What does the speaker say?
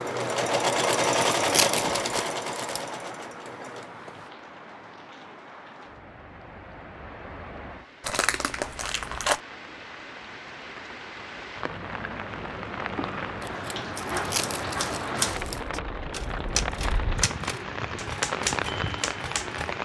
(no speech)